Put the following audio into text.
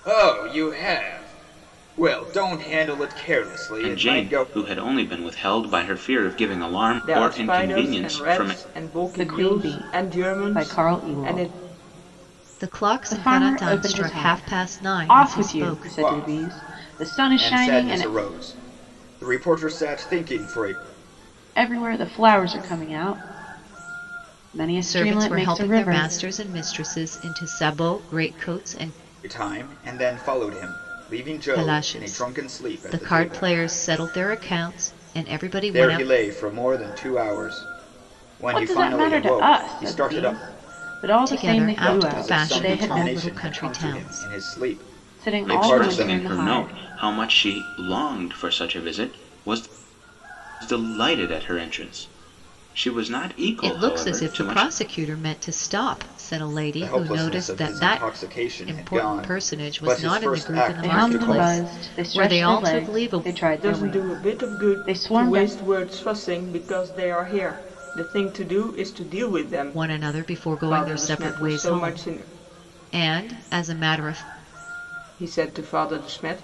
Oh, you have? Well, don't handle it carelessly. And Jane, who had only been withheld by her fear of giving alarm or inconvenience from it. The Queen Bee and Germans by Carl Ewald. The clocks had not done struck 9:30 as he spoke. Said to the bees. The sun is shining and arose. The reporter sat thinking for a... Everywhere the flowers are coming out. Many a servants were helping their masters and mistresses into sabots, greatcoats, and time, and then followed him, leaving Joe in a drunken sleep at the card players settled their accounts, and everybody went out. There he lay for more than 2 hours. When he finally awoke, he started up. But all the same they flew out, fashion they had been little country towns. In his sleep. Sitting all winter in her note, how much she longed for such a visit, was delighted at her entrance. She was not equal, however, "It looks as if the prosecutor meant to stop," said a lady who noticed that important personage was not in the group in the marketplace, where they all took leave of. It doesn't do a bit of good to waste words fussing because they are here. The thing to do is to deal with them one another before going their separate ways home. And, as a matter of... He said to Father De Smet,